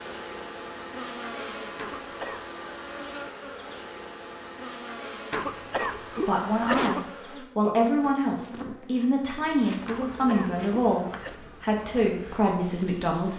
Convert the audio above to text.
But one eye, while everyone else, even the tiniest little hummingbird of all, had two, cried Mrs. McDonald,